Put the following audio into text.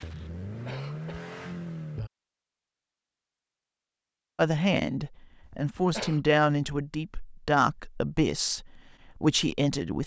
by the hand, and forced him down into a deep dark abyss, which he entered with